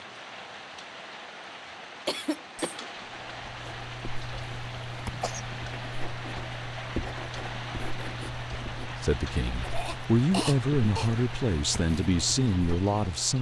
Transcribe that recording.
Said the king, "Were you ever in a harder place than to be seeing your lot of sons